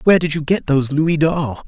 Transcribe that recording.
Where did you get those louis d'or?